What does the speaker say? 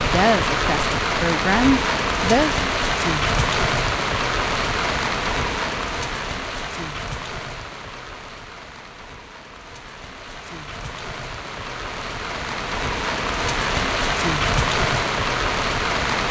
does a trusted program,